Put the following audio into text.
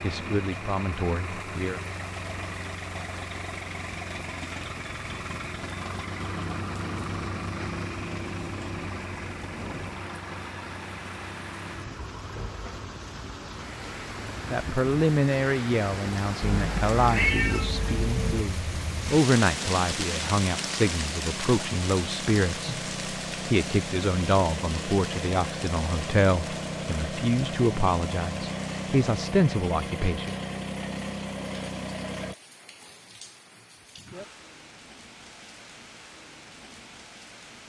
Kisquidley Promontory here. That preliminary yell announcing that Calliope was speeding through. Overnight, Calliope had hung out signals of approaching low spirits. He had kicked his own dog on the porch of the Occidental Hotel and refused to apologize. His ostensible occupation.